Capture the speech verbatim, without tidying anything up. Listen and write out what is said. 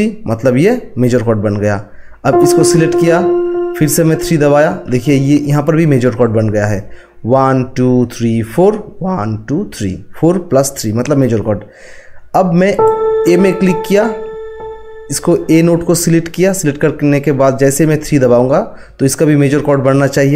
मतलब ये major chord बन गया। अब इसको सिलेक्ट किया, फिर से मैं थ्री दबाया, देखिए ये यहाँ पर भी मेजर कॉर्ड बन गया है। One two three four, one two three, four plus three मतलब मेजर कॉर्ड। अब मैं ए में क्लिक किया, इसको ए नोट को सिलेक्ट किया, सिलेक्ट करने के बाद जैसे मैं थ्री दबाऊंगा तो इसका भी मेजर कॉर्ड बनना चाहिए।